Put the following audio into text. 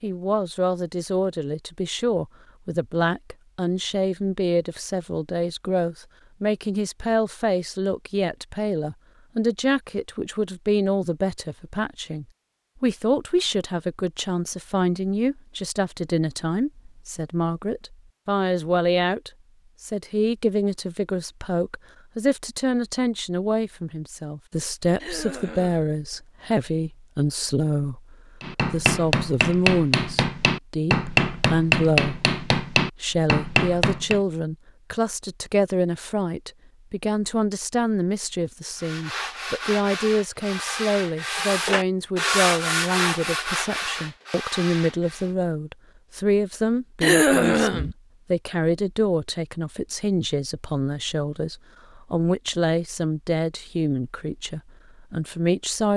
He was rather disorderly, to be sure, with a black, unshaven beard of several days' growth, making his pale face look yet paler, and a jacket which would have been all the better for patching. "We thought we should have a good chance of finding you just after dinner-time," said Margaret. "Fire's welly out," said he, giving it a vigorous poke, as if to turn attention away from himself. The steps of the bearers, heavy and slow, the sobs of the mourners, deep and low. Shelley, the other children, clustered together in affright, began to understand the mystery of the scene, but the ideas came slowly, their brains were dull and languid of perception. Walked in the middle of the road, 3 of them being policemen. They carried a door taken off its hinges upon their shoulders, on which lay some dead human creature, and from each side